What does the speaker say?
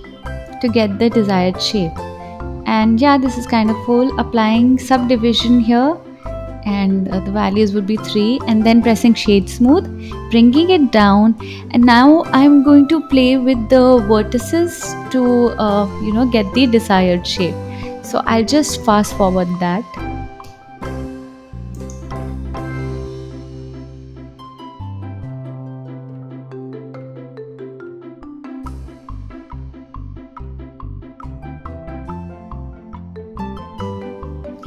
to get the desired shape. And yeah, this is kind of full. Applying subdivision here, and the values would be 3, and then pressing shade smooth, bringing it down. And now I'm going to play with the vertices to get the desired shape. So I'll just fast forward that.